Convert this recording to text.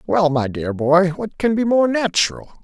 Well, my dear boy, what can be more natural?